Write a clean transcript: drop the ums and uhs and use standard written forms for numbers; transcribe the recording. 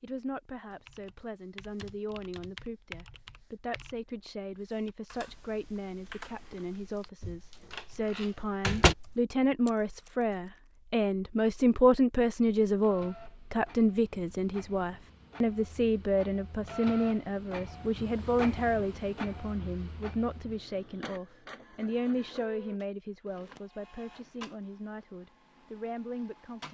It was not perhaps so pleasant as under the awning on the poop deck, but that sacred shade was only for such great men as the captain and his officers, Surgeon Pine, Lieutenant Maurice Frere, and, most important personages of all, Captain Vickers and his wife. Of the sea burden of parsimony and avarice which he had voluntarily taken upon him was not to be shaken off, and the only show he made of his wealth was by purchasing on his knighthood the rambling but comfortable